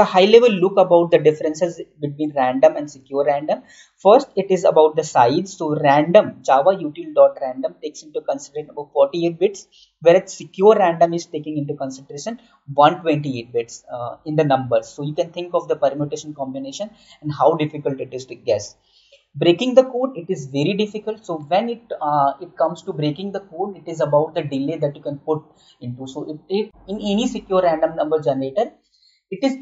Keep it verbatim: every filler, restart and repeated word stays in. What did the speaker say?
a high level look about the differences between random and secure random. First, it is about the size. So random, Java util.random takes into consideration about forty-eight bits, whereas secure random is taking into consideration one hundred twenty-eight bits uh, in the numbers. So you can think of the permutation combination and how difficult it is to guess. Breaking the code, it is very difficult. So when it uh, it comes to breaking the code, it is about the delay that you can put into. So it, it in any secure random number generator, it is